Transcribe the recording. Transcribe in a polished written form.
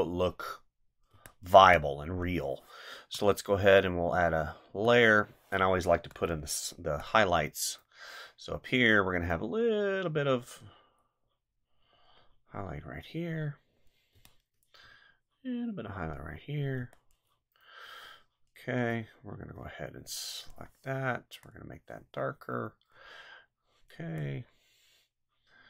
look viable and real. So let's go ahead and we'll add a layer, and I always like to put in the highlights. So up here we're going to have a little bit of highlight right here, and a bit of highlight right here. Okay, we're going to go ahead and select that. We're going to make that darker. Okay,